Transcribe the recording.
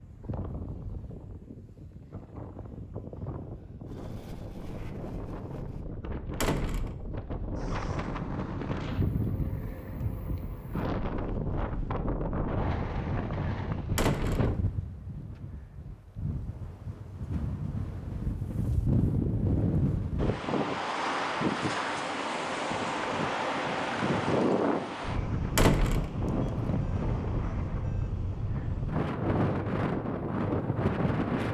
(no speech)